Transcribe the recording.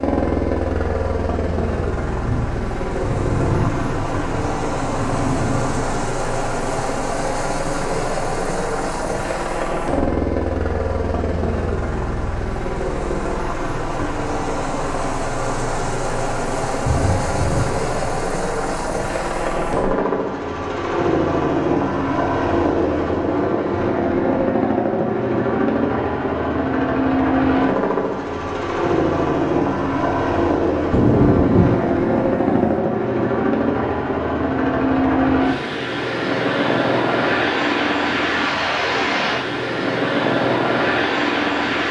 (no speech)